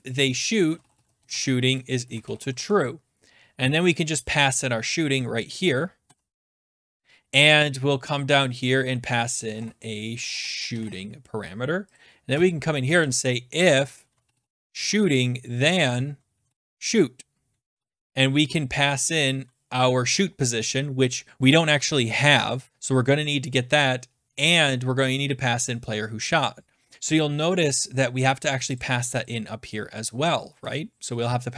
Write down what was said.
they shoot, shooting is equal to true. And then we can just pass in our shooting right here. And we'll come down here and pass in a shooting parameter. And then we can come in here and say if shooting than shoot. And we can pass in our shoot position, which we don't actually have. So we're going to need to get that. And we're going to need to pass in player who shot. So you'll notice that we have to actually pass that in up here as well, right? So we'll have to